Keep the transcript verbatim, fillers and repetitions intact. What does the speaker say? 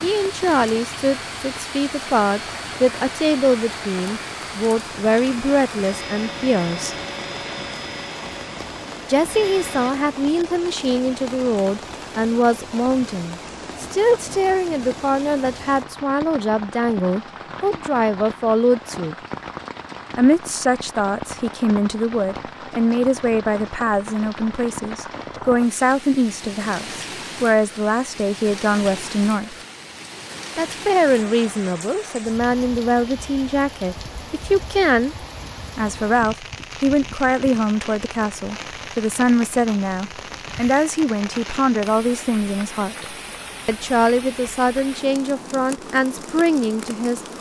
He and Charlie stood six feet apart, with a table between, both very breathless and fierce. Jessie, he saw, had wheeled the machine into the road and was mounting. Still staring at the corner that had swallowed up Dangle, her driver followed suit. Amidst such thoughts, he came into the wood and made his way by the paths and open places, going south and east of the house, whereas the last day he had gone west and north. "That's fair and reasonable," said the man in the velveteen jacket. "If you can." As for Ralph, he went quietly home toward the castle, for the sun was setting now, and as he went he pondered all these things in his heart. Said Charlie with a sudden change of front and springing to his